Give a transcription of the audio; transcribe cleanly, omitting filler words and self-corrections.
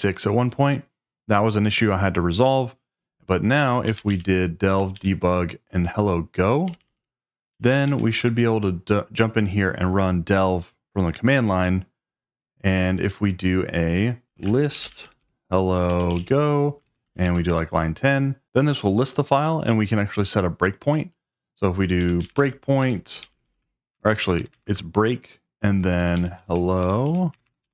6 at one point. That was an issue I had to resolve. But now if we did delve, debug, and hello go, then we should be able to jump in here and run delve from the command line. And if we do a list hello go, and we do like line 10, then this will list the file and we can actually set a breakpoint. So if we do breakpoint, or actually it's break and then hello,